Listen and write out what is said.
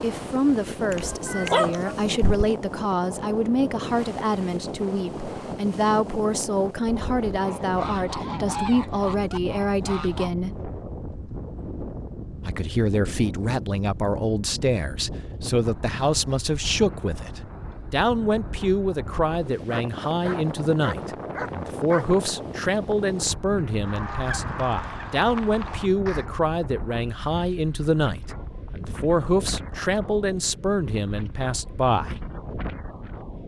If from the first, says Lear, I should relate the cause, I would make a heart of adamant to weep. And thou, poor soul, kind-hearted as thou art, dost weep already ere I do begin. I could hear their feet rattling up our old stairs, so that the house must have shook with it. Down went Pew with a cry that rang high into the night, and 4 hoofs trampled and spurned him and passed by. Down went Pew with a cry that rang high into the night, and 4 hoofs trampled and spurned him and passed by.